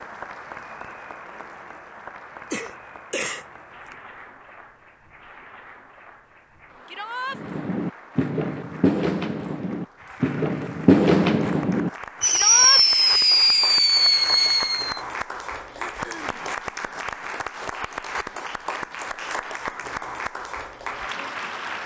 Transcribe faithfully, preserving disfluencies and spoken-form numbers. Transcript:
(no speech)